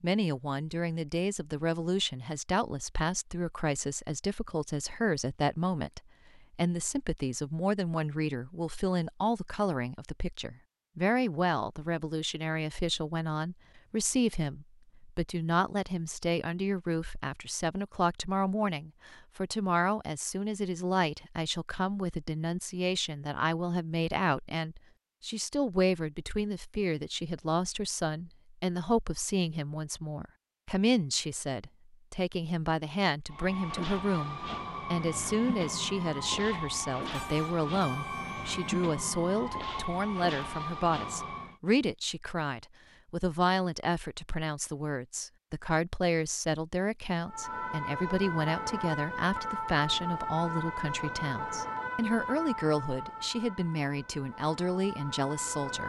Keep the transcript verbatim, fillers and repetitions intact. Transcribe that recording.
Many a one during the days of the Revolution has doubtless passed through a crisis as difficult as hers at that moment, and the sympathies of more than one reader will fill in all the coloring of the picture. "Very well," the revolutionary official went on, "receive him, but do not let him stay under your roof after seven o'clock tomorrow morning, for tomorrow, as soon as it is light, I shall come with a denunciation that I will have made out, and—" She still wavered between the fear that she had lost her son and the hope of seeing him once more. "Come in," she said, taking him by the hand to bring him to her room, and as soon as she had assured herself that they were alone, she drew a soiled, torn letter from her bodice. "Read it," she cried, with a violent effort to pronounce the words. The card players settled their accounts, and everybody went out together after the fashion of all little country towns. In her early girlhood, she had been married to an elderly and jealous soldier.